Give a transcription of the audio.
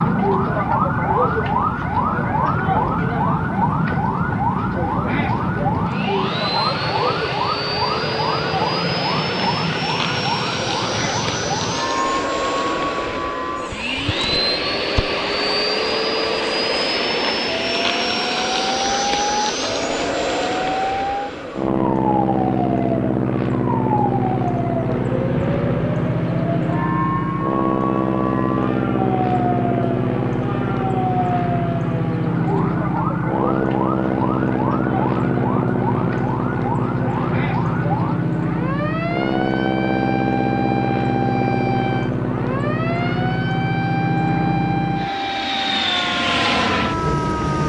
(no speech)